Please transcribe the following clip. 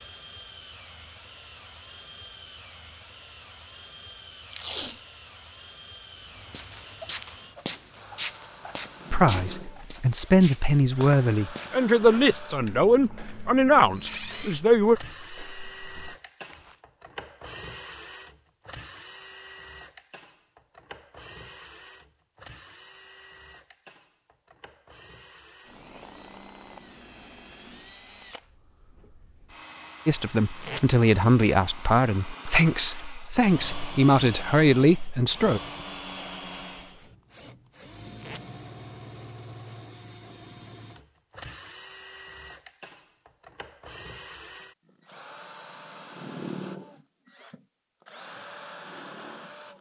Prize and spend the pennies worthily. Enter the lists, unknown, unannounced, as though you were... of them, until he had humbly asked pardon. Thanks, thanks, he muttered hurriedly and strode.